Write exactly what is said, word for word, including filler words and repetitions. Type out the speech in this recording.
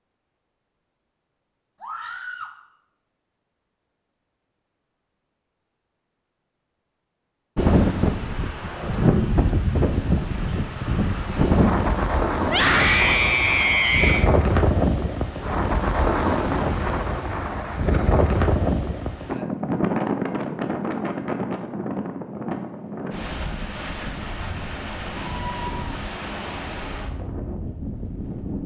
(no speech)